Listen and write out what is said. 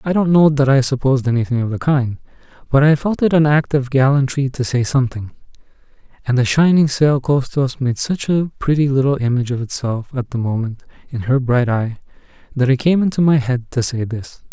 I don't know that I supposed anything of the kind, but I felt it an act of gallantry to say something. And the shining sail close to us made such a pretty little image of itself at the moment in her bright eye that it came into my head to say this.